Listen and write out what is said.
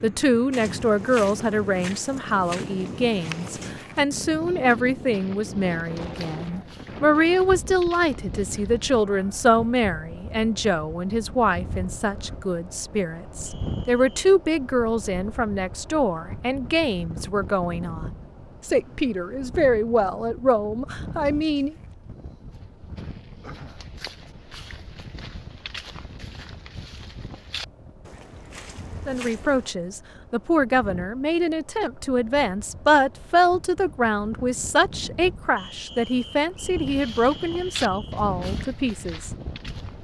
The two next-door girls had arranged some Hallow Eve games, and soon everything was merry again. Maria was delighted to see the children so merry, and Joe and his wife in such good spirits. There were two big girls in from next door, and games were going on. St. Peter is very well at Rome. I mean... and reproaches, the poor governor made an attempt to advance, but fell to the ground with such a crash that he fancied he had broken himself all to pieces.